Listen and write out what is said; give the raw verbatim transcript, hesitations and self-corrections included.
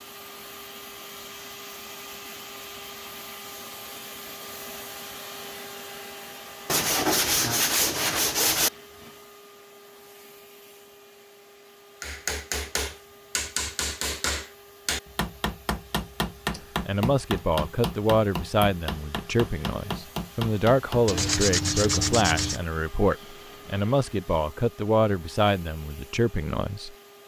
And a musket ball cut the water beside them with a chirping noise. From the dark hull of the brig broke a flash and a report, and a musket ball cut the water beside them with a chirping noise.